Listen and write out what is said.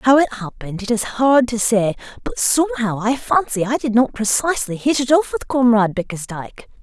How it happened, it is hard to say, but somehow I fancy I did not precisely hit it off with Comrade Bickersdyke.